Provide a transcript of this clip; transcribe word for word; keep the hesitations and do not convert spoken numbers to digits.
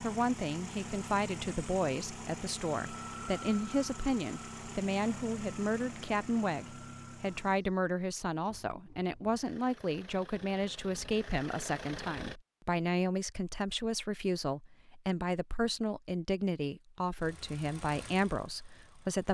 For one thing, he confided to the boys at the store that in his opinion, the man who had murdered Captain Wegg had tried to murder his son also, and it wasn't likely Joe could manage to escape him a second time. By Naomi's contemptuous refusal, and by the personal indignity offered to him by Ambrose, was at the